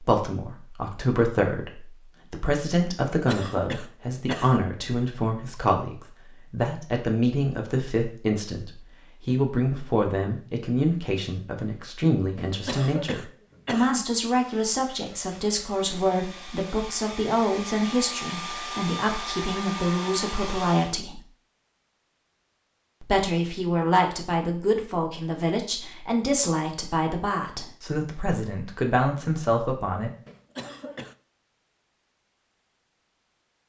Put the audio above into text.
Baltimore, October 3rd. The president of the Gun Club has the honor to inform his colleagues that at the meeting of the 5th instant, he will bring before them a communication of an extremely interesting nature. The master's regular subjects of discourse were the books of the odes and history, and the upkeeping of the rules of propriety. Better if he were liked by the good folk in the village, and disliked by the bad, so that the president could balance himself upon it